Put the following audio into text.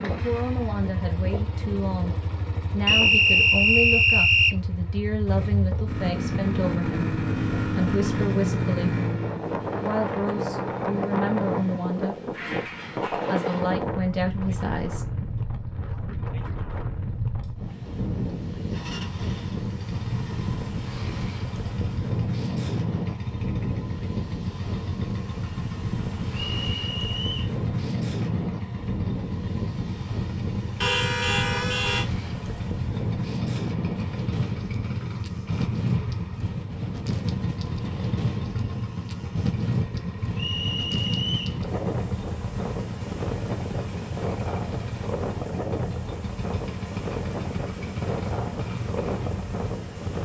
Poor Onawandah had waited too long. Now he could only look up into the dear loving little face bent over him, and whisper wistfully, "Wild Rose, do you remember, Onawandah?" as the light went out of his eyes.